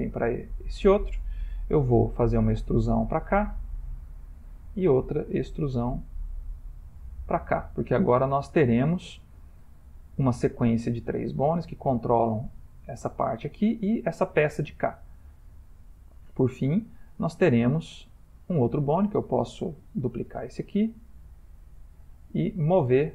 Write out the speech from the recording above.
para esse outro, eu vou fazer uma extrusão para cá e outra extrusão para cá, porque agora nós teremos uma sequência de 3 bones que controlam essa parte aqui e essa peça de cá. Por fim, nós teremos um outro bone que eu posso duplicar esse aqui e mover